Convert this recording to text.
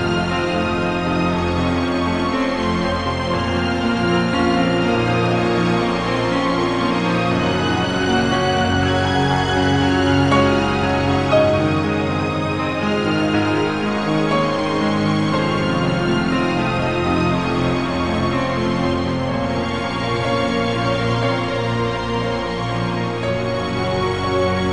(no speech)